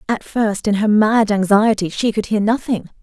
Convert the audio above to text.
At first, in her mad anxiety, she could hear nothing.